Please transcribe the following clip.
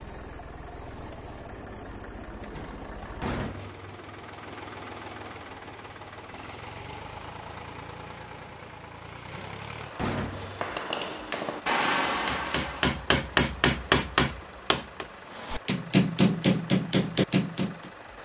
(no speech)